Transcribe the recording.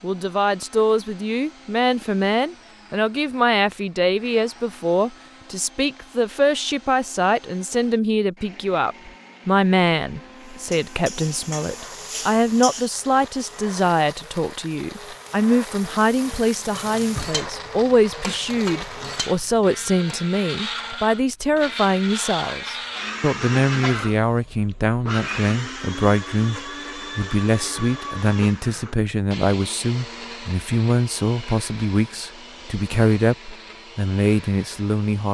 We'll divide stores with you, man for man, and I'll give my affidavy as before to speak the first ship I sight and send him here to pick you up." "My man," said Captain Smollett, "I have not the slightest desire to talk to you. I move from hiding place to hiding place, always pursued, or so it seemed to me, by these terrifying missiles." Thought the memory of the hour I came down that glen, a bridegroom, would be less sweet than the anticipation that I was soon, in a few months or possibly weeks, to be carried up and laid in its lonely hollow.